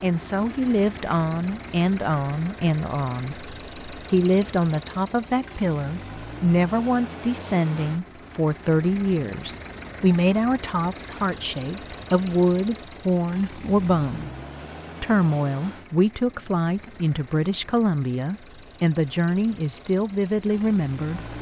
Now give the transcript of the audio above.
And so he lived on and on and on. He lived on the top of that pillar, never once descending, for 30 years. We made our tops heart-shaped, of wood, horn, or bone. Turmoil, we took flight into British Columbia, and the journey is still vividly remembered